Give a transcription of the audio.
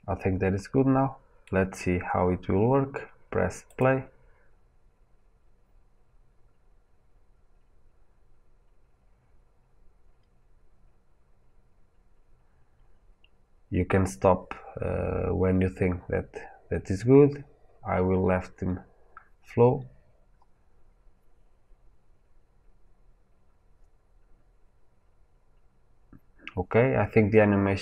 I think that is good now. Let's see how it will work. Press play. You can stop when you think that is good. I will let them flow. Okay, I think the animation